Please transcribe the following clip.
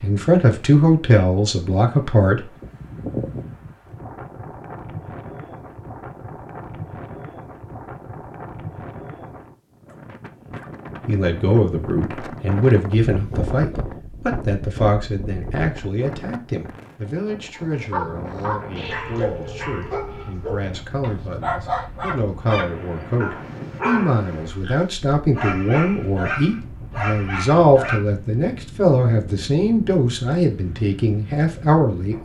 in front of two hotels a block apart. He let go of the brute and would have given up the fight, but that the fox had then actually attacked him. The village treasurer wore a boiled shirt and brass collar buttons, but no collar or coat. 3 miles without stopping to warm or eat, and I resolved to let the next fellow have the same dose I had been taking half-hourly